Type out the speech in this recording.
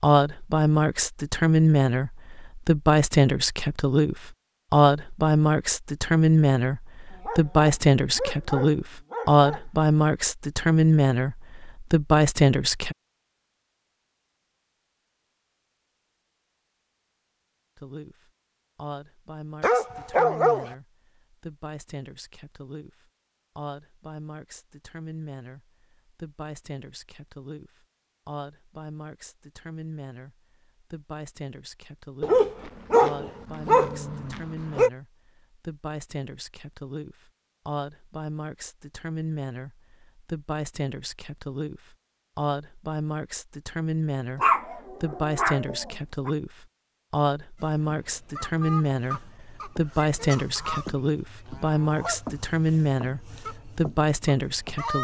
Awed by Mark's determined manner, the bystanders kept aloof. Awed by Mark's determined manner, the bystanders kept aloof. Awed by Mark's determined manner, the bystanders kept aloof. Awed by Mark's determined manner, the bystanders kept aloof. Awed by Mark's determined manner, the bystanders kept aloof. Awed by Mark's determined manner, the bystanders kept aloof. Awed by Mark's determined manner, the bystanders kept aloof. Awed by Mark's determined manner, the bystanders kept aloof. Awed by Mark's determined manner, the bystanders kept aloof. Awed by Mark's determined manner, the bystanders kept aloof. By Mark's determined manner, the bystanders kept aloof.